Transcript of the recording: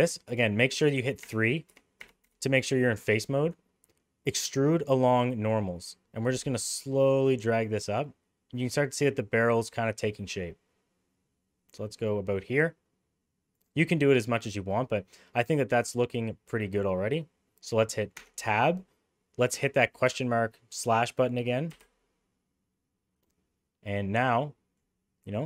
this. Again, make sure you hit 3 to make sure you're in face mode. Extrude along normals. And we're just going to slowly drag this up. And you can start to see that the barrel's kind of taking shape. So let's go about here. You can do it as much as you want, but I think that that's looking pretty good already. So let's hit tab. Let's hit that question mark / button again. And now, you know,